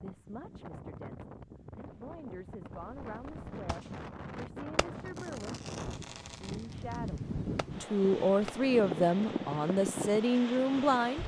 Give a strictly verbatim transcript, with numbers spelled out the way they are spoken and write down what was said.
This much, Mister Denson. Blinders has gone around the square. We're seeing Mister Merwin. Two shadows. Two or three of them on the sitting room blind.